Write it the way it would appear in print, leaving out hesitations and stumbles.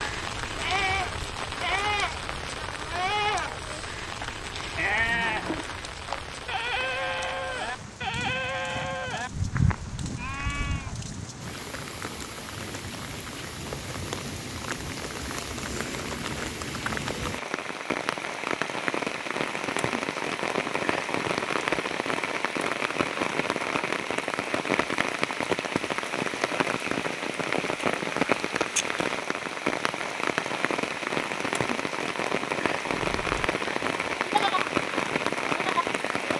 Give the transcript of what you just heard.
(no speech)